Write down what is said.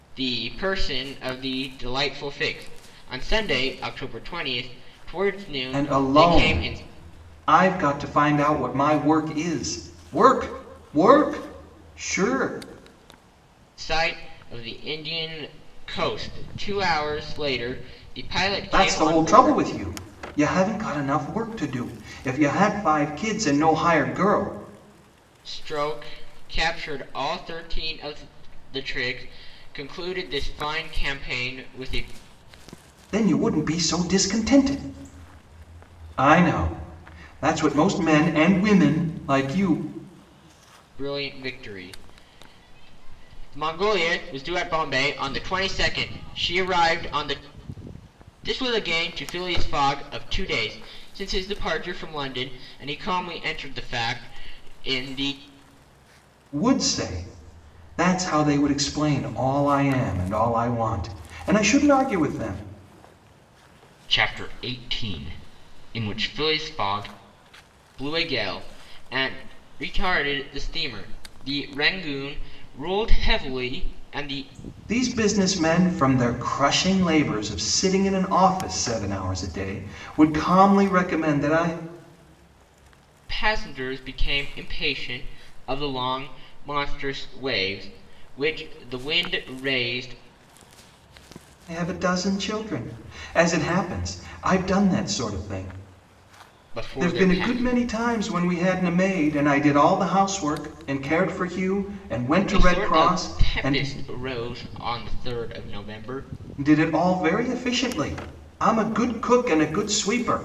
the person of the delightful figs. On Sunday, October 20th, towards noon, and alone. They came in. I've got to find out what my work is. Work! Work! Sure. Sight of the Indian coast. 2 hours later, the pilot came. That's the whole trouble with you. You haven't got enough work to do. If you had 5 kids and no hired girl. Stroke captured all 13 of the tricks, concluded this fine campaign with a... Then you wouldn't be so discontented. I know. That's what most men and women like you. Brilliant victory. Mongolia was due at Bombay on the 22nd. She arrived on the... This was a gain to Phileas Fogg of 2 days since his departure from London, and he calmly entered the fact in the... Would say. That's how they would explain all I am and all I want. And I shouldn't argue with them. Chapter 18, in which Phileas Fogg blew a gale and retarded the steamer. The Rangoon rolled heavily, and These businessmen, from their crushing labors of sitting in an office 7 hours a day, would calmly recommend that Passengers became impatient of the long, monstrous waves, which the wind raised. I have 12 children. As it happens, I've done that sort of thing. There've been a good many times when we hadn't a maid, and I did all the housework, and cared for Hugh, and went to Red Cross, and arose on the 3rd of November. Did it all very efficiently. I'm a good cook and a good sweeper.